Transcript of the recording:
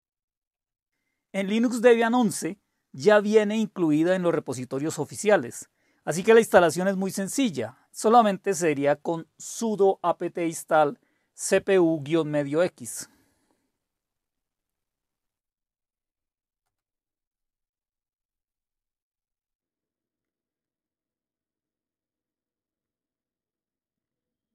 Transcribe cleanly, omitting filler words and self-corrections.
En Linux Debian 11 ya viene incluida en los repositorios oficiales, así que la instalación es muy sencilla, solamente sería con sudo apt install cpu-x.